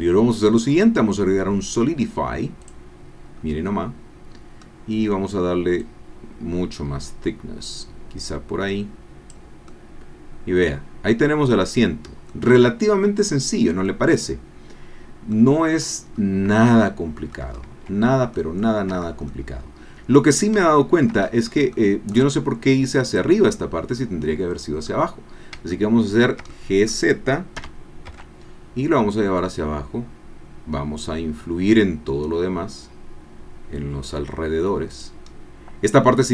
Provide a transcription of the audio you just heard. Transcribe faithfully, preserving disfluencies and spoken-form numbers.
Y ahora vamos a hacer lo siguiente, vamos a agregar un Solidify, miren nomás, y vamos a darle mucho más thickness, quizá por ahí, y vea, ahí tenemos el asiento, relativamente sencillo, ¿no le parece? No es nada complicado, nada, pero nada, nada complicado. Lo que sí me he dado cuenta es que eh, yo no sé por qué hice hacia arriba esta parte si tendría que haber sido hacia abajo. Así que vamos a hacer G Z y lo vamos a llevar hacia abajo. Vamos a influir en todo lo demás, en los alrededores. Esta parte sí